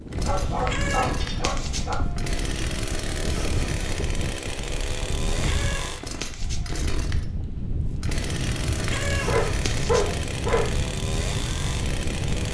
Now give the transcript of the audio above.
(no speech)